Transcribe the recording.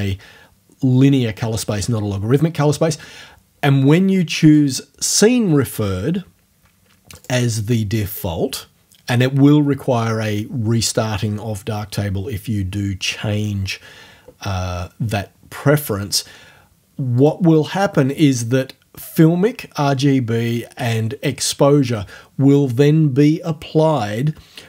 a linear color space, not a logarithmic color space. And when you choose scene referred as the default, and it will require a restarting of Darktable if you do change that preference, what will happen is that Filmic, RGB, and exposure will then be applied